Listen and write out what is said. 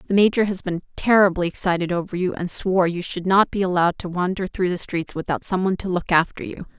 The Major has been terribly excited over you and swore you should not be allowed to wander through the streets without someone to look after you.